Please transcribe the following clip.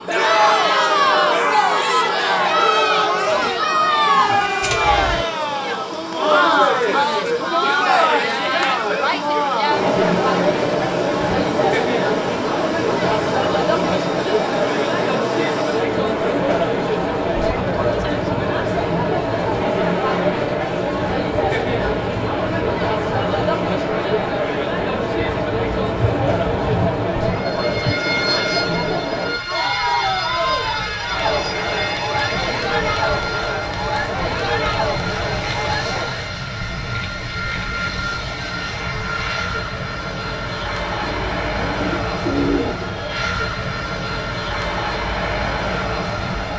(no speech)